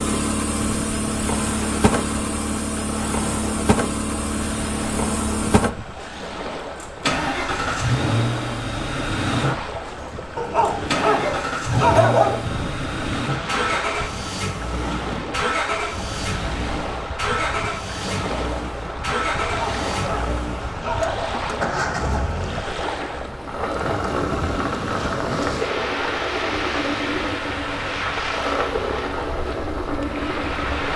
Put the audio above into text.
(no speech)